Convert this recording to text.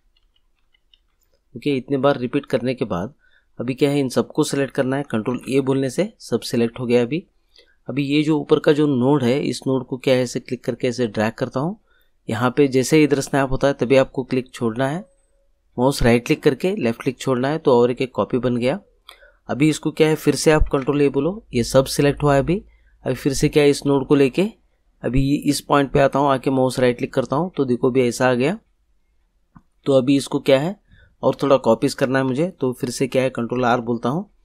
Okay, इतने बार repeat करने के बाद अभी क्या है, इन सबको सेलेक्ट करना है। कंट्रोल ए बोलने से सब सेलेक्ट हो गया। अभी ये जो ऊपर का जो नोड है, इस नोड को क्या है, ऐसे क्लिक करके ऐसे ड्रैग करता हूँ। यहाँ पे जैसे ही इधर स्नैप होता है तभी आपको क्लिक छोड़ना है, माउस राइट क्लिक करके लेफ्ट क्लिक छोड़ना है, तो और एक कॉपी बन गया। अभी इसको क्या है, फिर से आप कंट्रोल ए बोलो, ये सब सिलेक्ट हुआ है। अभी फिर से क्या है, इस नोड को लेके अभी इस पॉइंट पे आता हूँ, आके माउस राइट क्लिक करता हूँ, तो देखो भी ऐसा आ गया। तो अभी इसको क्या है और थोड़ा कॉपीज करना है मुझे, तो फिर से क्या है कंट्रोल आर बोलता हूँ,